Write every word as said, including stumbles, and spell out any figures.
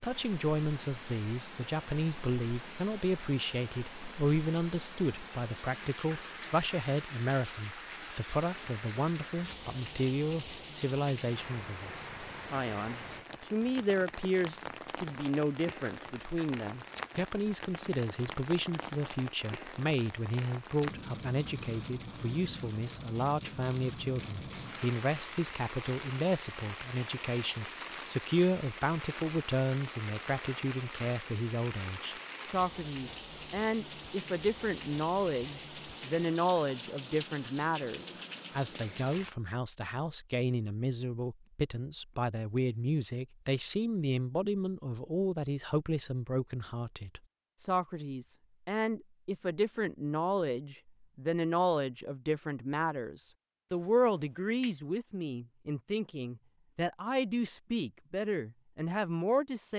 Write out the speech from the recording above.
Such enjoyments as these the Japanese believe cannot be appreciated or even understood by the practical, rush-ahead American, the product of the wonderful but material civilization of the West. Ion, to me there appears to be no difference between them. The Japanese considers his provision for the future made when he has brought up and educated for usefulness a large family of children. He invests his capital in their support and education, secure of bountiful returns in their gratitude and care for his old age. Socrates, and if a different knowledge, then a knowledge of different matters. As they go from house to house, gaining a miserable pittance by their weird music, they seem the embodiment of all that is hopeless and broken-hearted. Socrates, and if a different knowledge, then a knowledge of different matters. The world agrees with me in thinking that I do speak better and have more to say